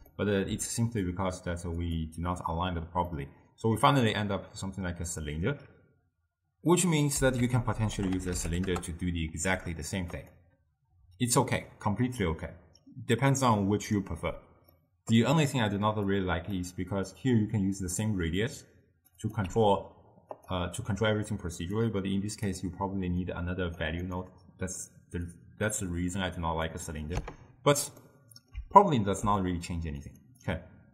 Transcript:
but it's simply because that we do not align it properly. So we finally end up something like a cylinder, which means that you can potentially use a cylinder to do exactly the same thing. It's okay, completely okay. Depends on which you prefer. The only thing I do not really like is because here you can use the same radius to control everything procedurally, but in this case you probably need another value node. That's the reason I do not like a cylinder, but probably does not really change anything. Okay,